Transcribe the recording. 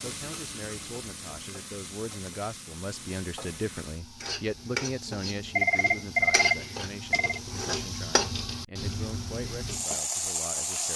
So Countess Mary told Natasha that those words in the Gospel must be understood differently. Yet, looking at Sonia, she agreed with Natasha's explanation, and had grown quite reconciled to her lot as a